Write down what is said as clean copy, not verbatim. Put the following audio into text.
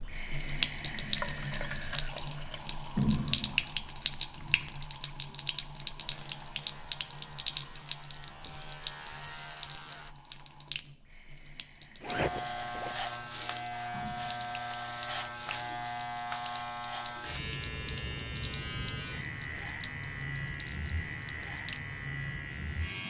(no speech)